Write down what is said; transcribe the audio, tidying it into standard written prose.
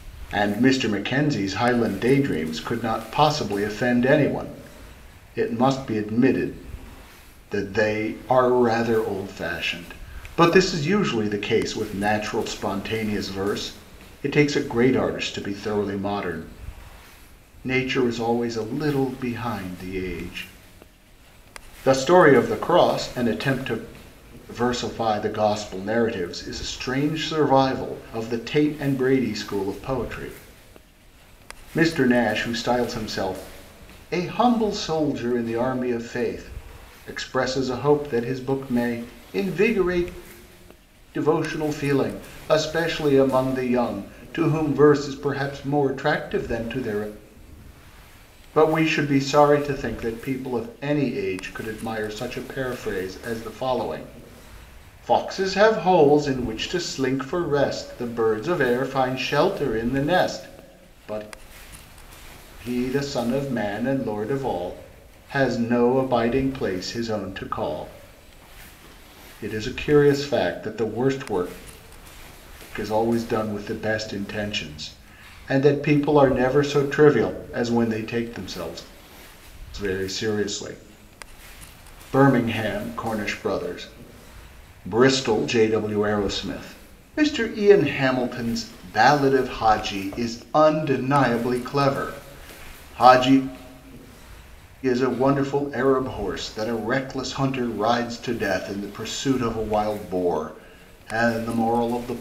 And Mr. Mackenzie's Highland daydreams could not possibly offend anyone. It must be admitted that they are rather old-fashioned. But this is usually the case with natural, spontaneous verse. It takes a great artist to be thoroughly modern. Nature is always a little behind the age. The Story of the Cross, an attempt to versify the gospel narratives, is a strange survival of the Tate and Brady school of poetry. Mr. Nash, who styles himself a humble soldier in the army of faith, expresses a hope that his book may invigorate devotional feeling, especially among the young, to whom verse is perhaps more attractive than to their own. But we should be sorry to think that people of any age could admire such a paraphrase as the following. Foxes have holes in which to slink for rest, the birds of air find shelter in the nest, but he, the Son of Man and Lord of all, has no abiding place his own to call. It is a curious fact that the worst work is always done with the best intentions, and that people are never so trivial as when they take themselves very seriously. Birmingham, Cornish Brothers. Bristol, J.W. Arrowsmith. Mr. Ian Hamilton's Ballad of Hadji is undeniably clever. Hadji is a wonderful Arab horse that a reckless hunter rides to death in the pursuit of a wild boar, and the moral of the